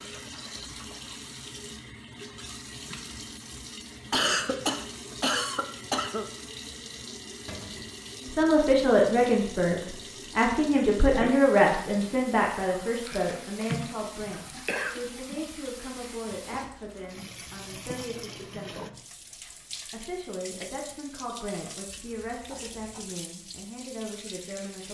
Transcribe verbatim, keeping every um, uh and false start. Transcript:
Some official at Regensburg, asking him to put under arrest and send back by the first boat a man called Brandt, who was believed to have come aboard at Axleben on the thirtieth of December. Officially, a Dutchman called Brandt was to be arrested this afternoon and handed over to the German authorities.